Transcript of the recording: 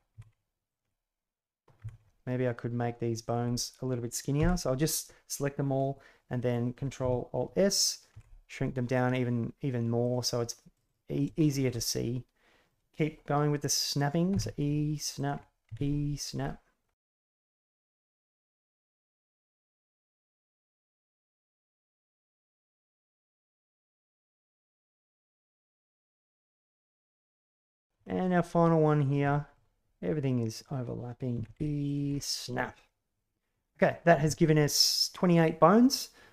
Maybe I could make these bones a little bit skinnier. So I'll just select them all and then Control-Alt-S, shrink them down even more so it's easier to see. Keep going with the snapping. So E, snap, E, snap. And our final one here, everything is overlapping. E, snap. Okay, that has given us 28 bones.